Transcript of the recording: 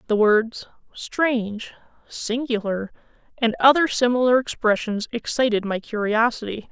The words strange, singular, and other similar expressions excited my curiosity.